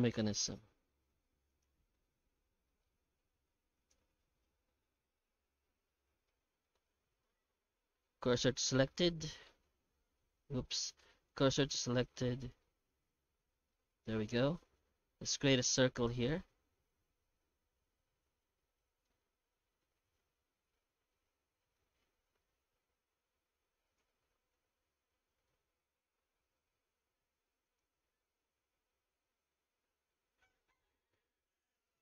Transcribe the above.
mechanism. Cursor selected. Oops. Cursor selected. There we go. Let's create a circle here.